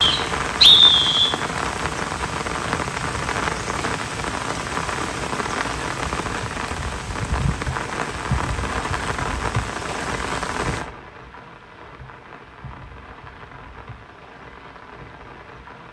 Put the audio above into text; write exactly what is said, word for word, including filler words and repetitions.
(no speech)